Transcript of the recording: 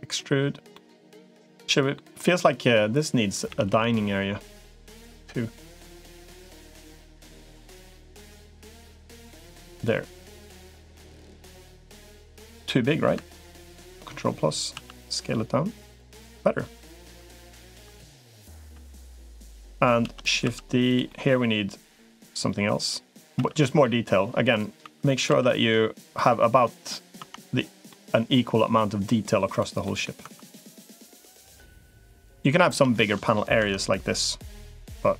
extrude. It feels like this needs a dining area too. There. Too big, right? Control plus, scale it down. Better. And Shift D. Here we need something else. But just more detail. Again, make sure that you have about an equal amount of detail across the whole ship. You can have some bigger panel areas like this, but